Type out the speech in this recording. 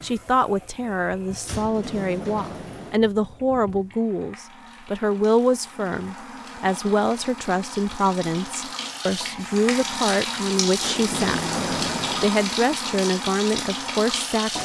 She thought with terror of the solitary walk and of the horrible ghouls, but her will was firm, as well as her trust in Providence. First drew the cart on which she sat. They had dressed her in a garment of coarse sack